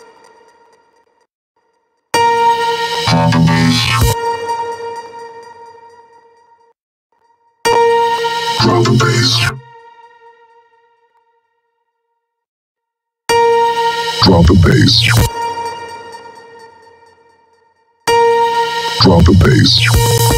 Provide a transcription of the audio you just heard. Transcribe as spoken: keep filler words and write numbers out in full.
Drum and bass. Drum and bass. Drum and bass.